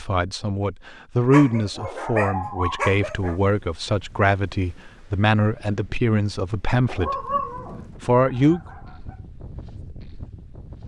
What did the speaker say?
justified somewhat the rudeness of form which gave to a work of such gravity the manner and appearance of a pamphlet. For Hugues